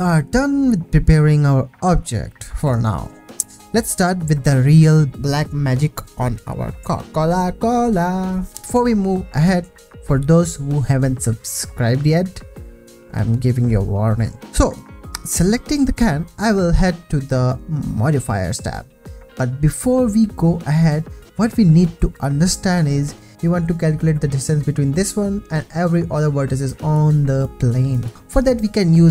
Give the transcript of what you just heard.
are done with preparing our object for now. Let's start with the real black magic on our Coca-Cola. Before we move ahead, for those who haven't subscribed yet, I'm giving you a warning. So, selecting the can, I will head to the modifiers tab. But before we go ahead, what we need to understand is we want to calculate the distance between this one and every other vertices on the plane. For that, we can use